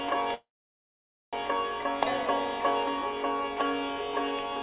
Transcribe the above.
(no speech)